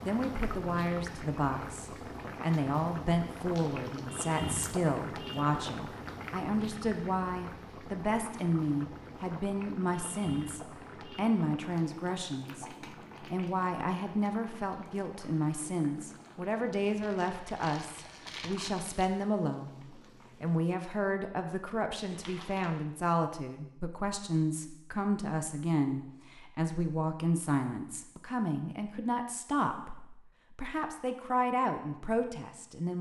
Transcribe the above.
Then we put the wires to the box, and they all bent forward and sat still, watching. I understood why the best in me had been my sins and my transgressions, and why I had never felt guilt in my sins. Whatever days are left to us, we shall spend them alone. And we have heard of the corruption to be found in solitude, but questions come to us again as we walk in silence, coming and could not stop. Perhaps they cried out in protest and then